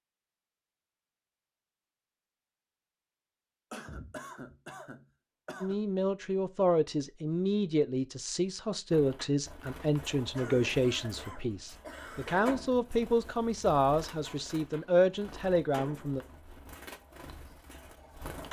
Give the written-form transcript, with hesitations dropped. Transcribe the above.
Any military authorities immediately to cease hostilities and enter into negotiations for peace. The Council of People's Commissars has received an urgent telegram from the